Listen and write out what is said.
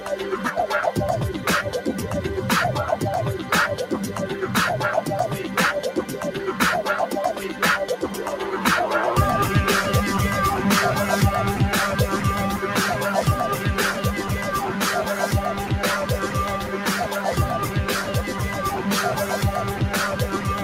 (no speech)